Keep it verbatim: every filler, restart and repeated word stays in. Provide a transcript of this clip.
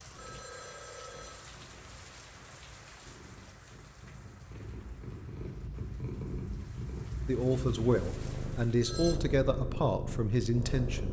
The author's will, and is altogether apart from his intention.